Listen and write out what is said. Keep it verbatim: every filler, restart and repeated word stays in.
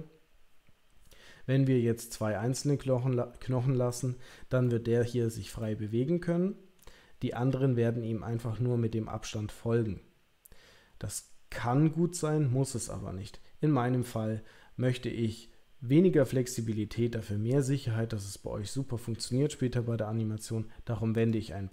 Wenn wir jetzt zwei einzelne Knochen, Knochen lassen, dann wird der hier sich frei bewegen können. Die anderen werden ihm einfach nur mit dem Abstand folgen. Das kann gut sein, muss es aber nicht. In meinem Fall möchte ich weniger Flexibilität, dafür mehr Sicherheit, dass es bei euch super funktioniert später bei der Animation. Darum wende ich ein